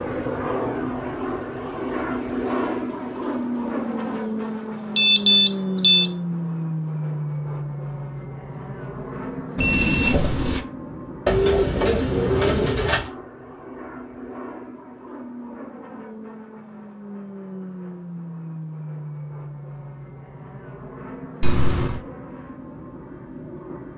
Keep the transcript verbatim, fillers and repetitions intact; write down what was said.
(no speech)